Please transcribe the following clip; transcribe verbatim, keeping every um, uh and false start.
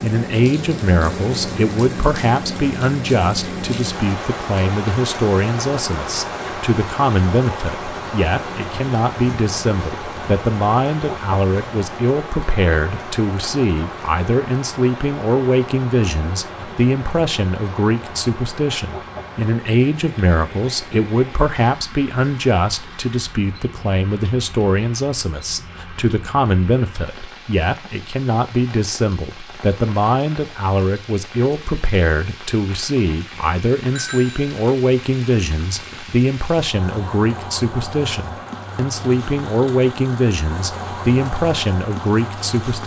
In an age of miracles, it would perhaps be unjust to dispute the claim of the historian's essence to the common benefit. Yet it cannot be dissembled that the mind of Alaric was ill prepared to receive, either in sleeping or waking visions, the impression of Greek superstition. In an age of miracles, it would perhaps be unjust to dispute the claim of the historian Zosimus to the common benefit. Yet it cannot be dissembled that the mind of Alaric was ill prepared to receive, either in sleeping or waking visions, the impression of Greek superstition. In sleeping or waking visions, the impression of Greek superstition.